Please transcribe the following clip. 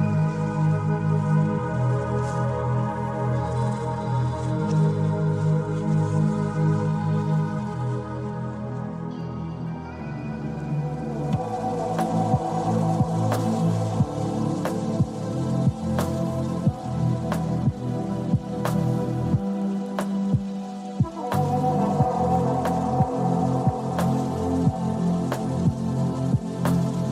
(no speech)